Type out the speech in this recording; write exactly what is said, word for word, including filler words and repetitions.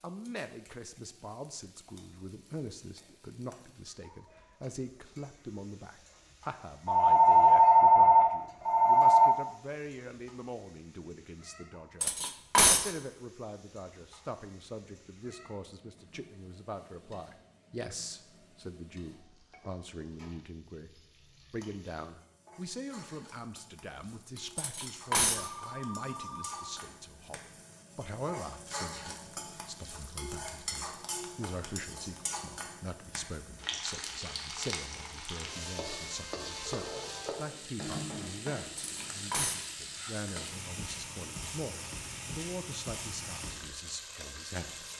A Merry Christmas, Bob, said Scrooge with an earnestness that could not be mistaken, as he clapped him on the back. "Ah, my dear," replied the Jew, "you must get up very early in the morning to win against the Dodger." "A bit of it," replied the Dodger, stopping the subject of discourse as Mister Chitling was about to reply. "Yes," said the Jew, answering the mute inquiry. "Bring him down." "We sailed from Amsterdam with dispatches from their high mightiness the States of Holland. But however," said the Jew, stopping to unpack his pipe, "these are official secrets, Mark, not to be spoken to except as I can say them before he wants to suffer himself." Black Teapot was advanced and interested, ran over on Missus Corner this morning, with the water slightly scarce in Missus Corner's hand.